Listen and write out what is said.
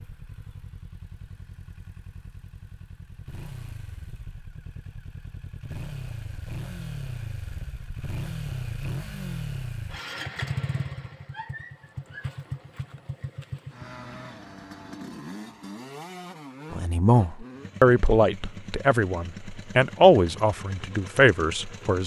Anymore. Very polite to everyone, and always offering to do favors for his